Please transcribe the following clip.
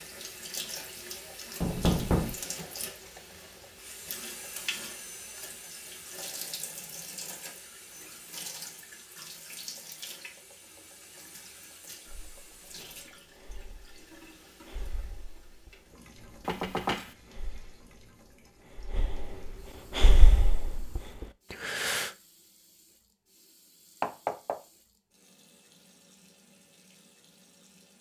(no speech)